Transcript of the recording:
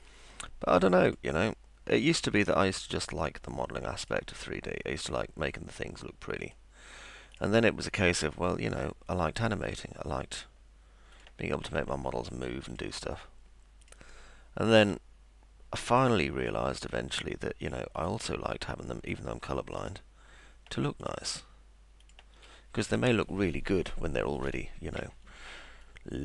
But I don't know, you know, it used to be that I used to just like the modelling aspect of 3D. I used to like making the things look pretty. And then it was a case of, well, you know, I liked animating. I liked being able to make my models move and do stuff. And then I finally realised eventually that, you know, I also liked having them, even though I'm colourblind, to look nice. Because they may look really good when they're already, you know,